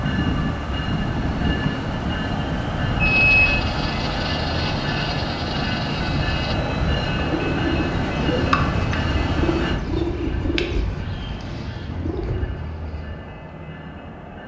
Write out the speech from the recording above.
(no speech)